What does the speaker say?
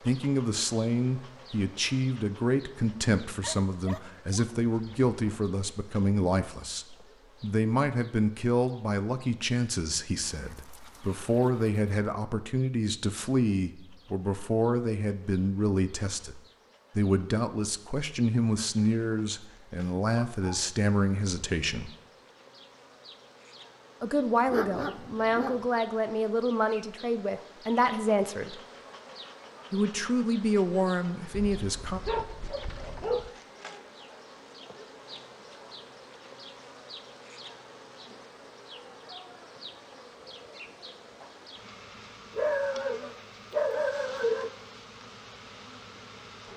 Thinking of the slain, he achieved a great contempt for some of them, as if they were guilty for thus becoming lifeless. They might have been killed by lucky chances, he said, before they had had opportunities to flee or before they had been really tested. They would doubtless question him with sneers and laugh at his stammering hesitation. A good while ago, my Uncle Glegg lent me a little money to trade with, and that has answered. It would truly be a worm if any of his